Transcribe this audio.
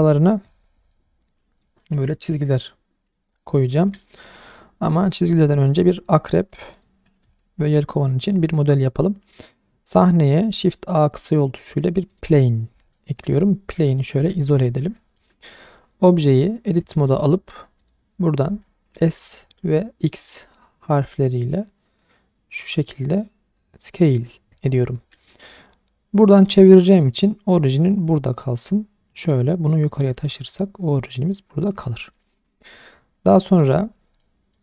böyle çizgiler koyacağım. Ama çizgilerden önce bir akrep ve yelkovan için bir model yapalım. Sahneye Shift A kısa yol tuşuyla bir plane ekliyorum. Plane'i şöyle izole edelim. Objeyi edit moda alıp buradan S ve X harfleriyle şu şekilde scale ediyorum. Buradan çevireceğim için orijinin burada kalsın. Şöyle bunu yukarıya taşırsak orijinimiz burada kalır. Daha sonra